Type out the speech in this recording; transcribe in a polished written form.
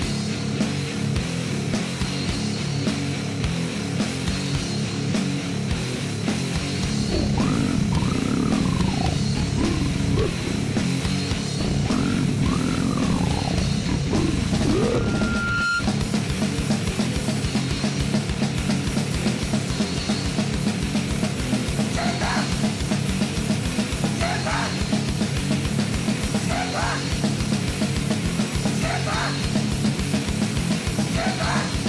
(no speech)